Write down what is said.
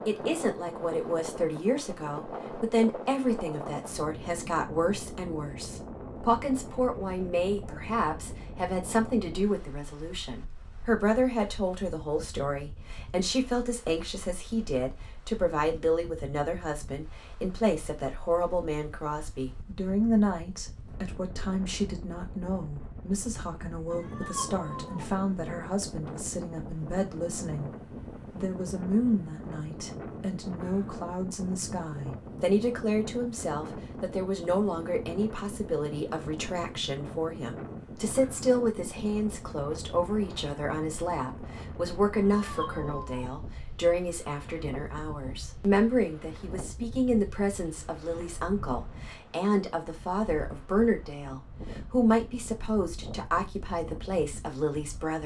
It isn't like what it was 30 years ago, but then everything of that sort has got worse and worse. Pauken's port wine may, perhaps, have had something to do with the resolution. Her brother had told her the whole story, and she felt as anxious as he did to provide Lily with another husband in place of that horrible man Crosby. During the night, at what time she did not know, Mrs. Hawken awoke with a start and found that her husband was sitting up in bed listening. There was a moon that night, and no clouds in the sky. Then he declared to himself that there was no longer any possibility of retraction for him. To sit still with his hands closed over each other on his lap was work enough for Colonel Dale during his after-dinner hours. Remembering that he was speaking in the presence of Lily's uncle and of the father of Bernard Dale, who might be supposed to occupy the place of Lily's brother.